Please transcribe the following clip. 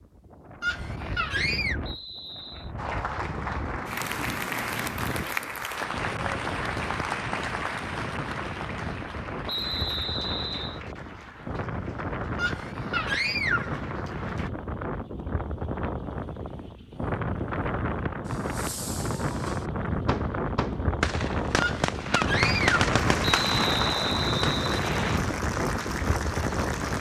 (no speech)